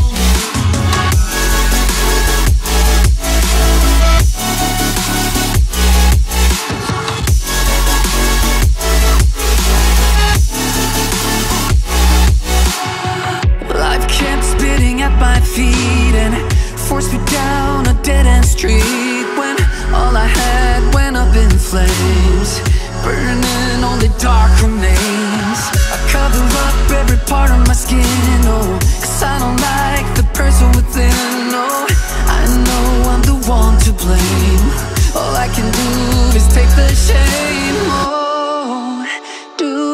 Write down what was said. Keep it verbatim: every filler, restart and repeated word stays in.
Life kept spitting at my feet and forced me down a dead-end street, when all I had went up in flames, burning only dark remains. I cover up every part of my skin, oh, cause I don't like the person within, oh. I know I'm the one to blame, all I can do is take the shame, oh.